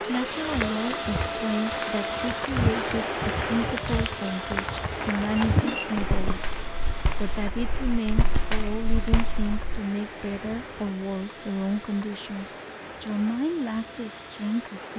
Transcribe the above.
Natural law explains that he created a principle from which humanity evolved, but that it remains for all living things to make better or worse their own conditions. Your mind lacked the strength to